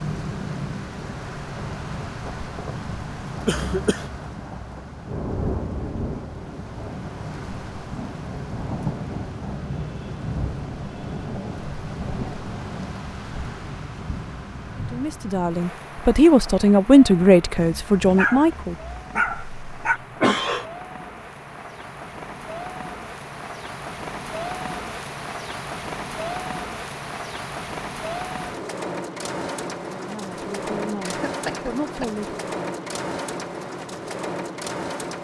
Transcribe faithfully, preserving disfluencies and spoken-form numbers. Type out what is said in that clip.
Mister Darling, but he was totting up winter greatcoats for John and Michael. Not fully.